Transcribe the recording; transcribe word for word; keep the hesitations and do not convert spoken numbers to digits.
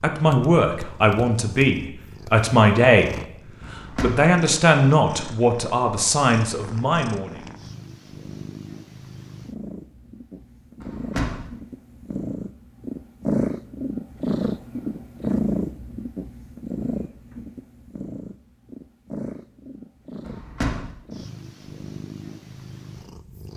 At my work I want to be, at my day, but they understand not what are the signs of my morning.